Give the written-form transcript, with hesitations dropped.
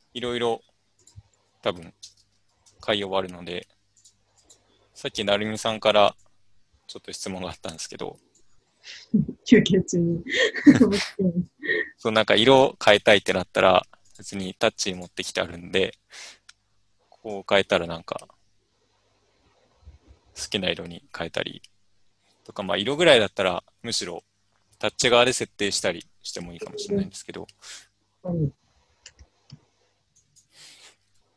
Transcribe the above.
いろいろ多分回終わるので、さっき成美さんからちょっと質問があったんですけど、休憩中にそうなんか色変えたいってなったら別にタッチ持ってきてあるんで、こう変えたらなんか好きな色に変えたりとか、まあ色ぐらいだったらむしろタッチ側で設定したりしてもいいかもしれないんですけど、